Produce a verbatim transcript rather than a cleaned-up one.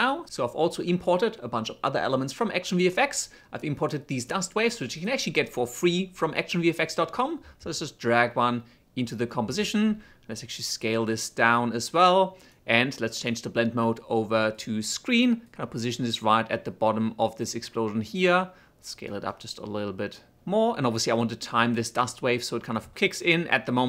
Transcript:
now. So I've also imported a bunch of other elements from Action V F X. I've imported these dust waves, which you can actually get for free from action v f x dot com. So let's just drag one into the composition. Let's actually scale this down as well. And let's change the blend mode over to screen. Kind of position this right at the bottom of this explosion here. Scale it up just a little bit more. And obviously I want to time this dust wave so it kind of kicks in at the moment